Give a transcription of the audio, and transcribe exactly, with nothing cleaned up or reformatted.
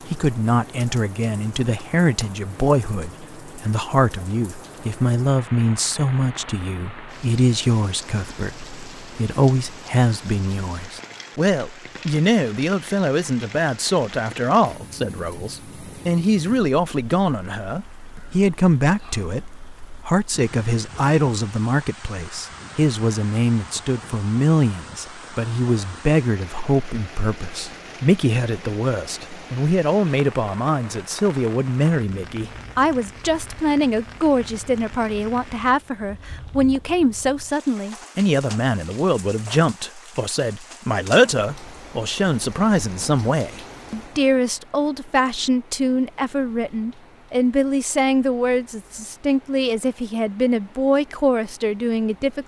He could not enter again into the heritage of boyhood and the heart of youth. If my love means so much to you, it is yours, Cuthbert. It always has been yours. Well, you know, the old fellow isn't a bad sort after all, said Ruggles. And he's really awfully gone on her. He had come back to it, heartsick of his idols of the marketplace. His was a name that stood for millions, but he was beggared of hope and purpose. Mickey had it the worst, and we had all made up our minds that Sylvia would marry Mickey. I was just planning a gorgeous dinner party I want to have for her when you came so suddenly. Any other man in the world would have jumped, or said, "My Lurter," or shown surprise in some way. Dearest old-fashioned tune ever written, and Billy sang the words as distinctly as if he had been a boy chorister doing a difficult